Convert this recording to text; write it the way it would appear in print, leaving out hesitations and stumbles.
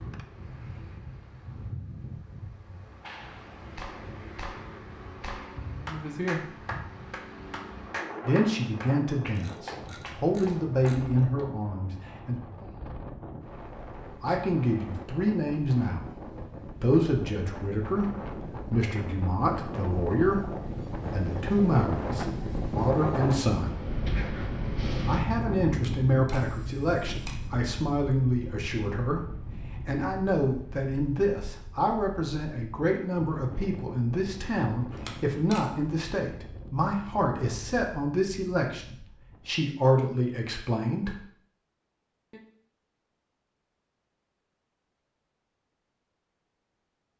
Look who's here. Then she began to dance, holding the baby in her arms. And I can give you 3 names now. Those of Judge Whittaker, Mr. Dumont, the lawyer, and the 2 Mowrys, father and son. I have an interest in Mayor Packard's election, I smilingly assured her, and I know that in this I represent a great number of people in this town, if not in the state. My heart is set on this election, she ardently explained.